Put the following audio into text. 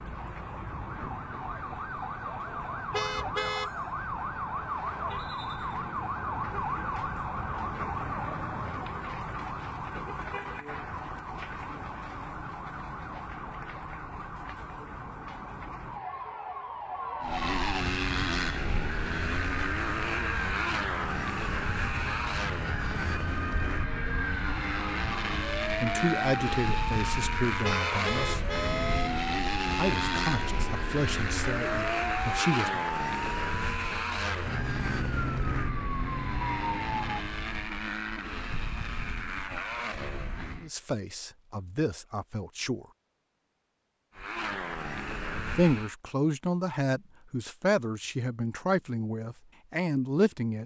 And 2 agitated faces peered down upon us. I was conscious of flushing slightly, and she was not. His face, of this I felt sure. Her fingers closed on the hat whose feathers she had been trifling with, and, lifting it,